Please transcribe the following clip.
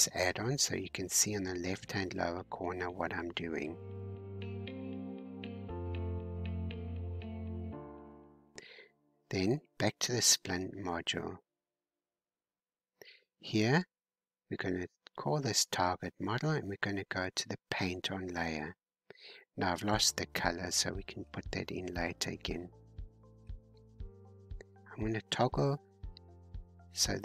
Notes add-on so you can see in the left-hand lower corner what I'm doing. Then back to the Splint module. Here we're going to call this target model and we're going to go to the paint on layer. Now I've lost the color so we can put that in later again. I'm going to toggle so